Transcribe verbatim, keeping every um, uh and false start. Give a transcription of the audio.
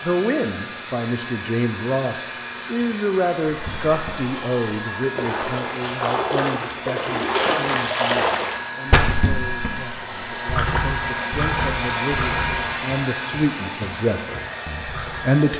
The Wind by Mister James Ross is a rather gusty ode written apparently by any definite experience and the strength of Madrid and the sweetness of zephyr. And the